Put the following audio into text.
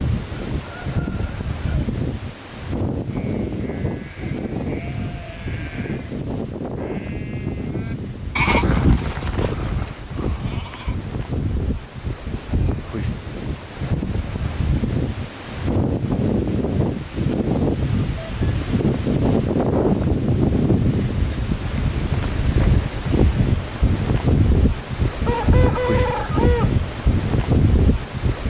Uy, uy.